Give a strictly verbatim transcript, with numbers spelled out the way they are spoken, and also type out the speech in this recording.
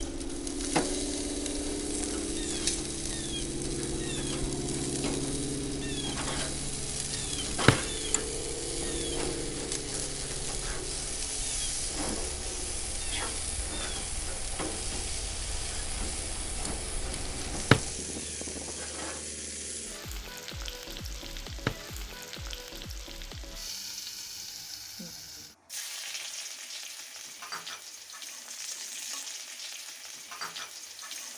(no speech)